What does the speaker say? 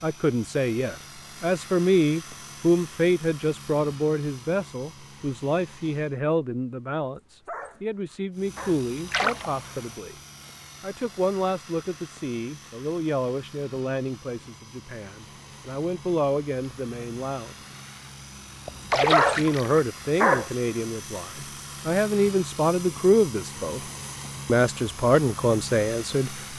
I couldn't say yet. As for me, whom fate had just brought aboard his vessel, whose life he had held in the balance, he had received me coolly but hospitably. I took one last look at the sea, a little yellowish near the landing places of Japan, and I went below again to the main lounge. I haven't seen or heard a thing, the Canadian replied. I haven't even spotted the crew of this boat. Master's pardon, Conseil answered.